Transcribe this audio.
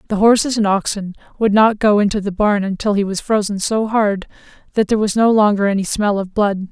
The horses and oxen would not go into the barn until he was frozen so hard that there was no longer any smell of blood.